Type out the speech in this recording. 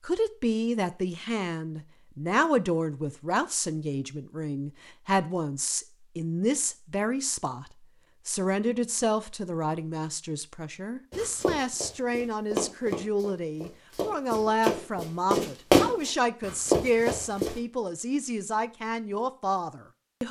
Could it be that the hand, now adorned with Ralph's engagement ring, had once, in this very spot, surrendered itself to the riding master's pressure? This last strain on his credulity wrung a laugh from Moffat. I wish I could scare some people as easy as I can your father.